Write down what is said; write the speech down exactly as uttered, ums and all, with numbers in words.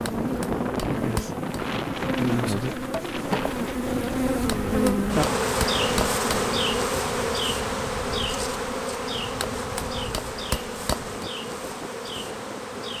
(no speech)